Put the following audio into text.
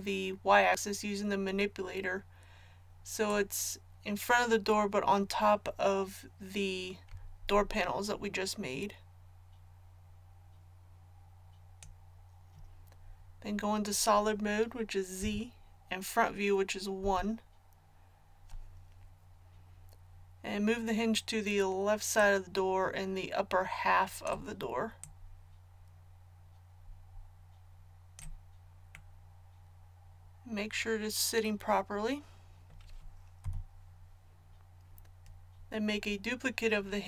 the y-axis using the manipulator. So it's in front of the door but on top of the door panels that we just made. Then go into solid mode, which is Z, and front view, which is 1. And move the hinge to the left side of the door and the upper half of the door. Make sure it is sitting properly. Then make a duplicate of the